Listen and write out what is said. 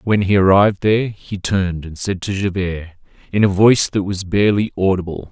When he arrived there, he turned and said to Javert, in a voice that was barely audible,